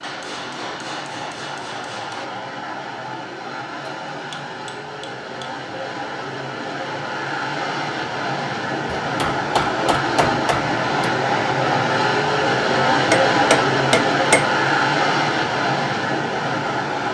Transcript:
(no speech)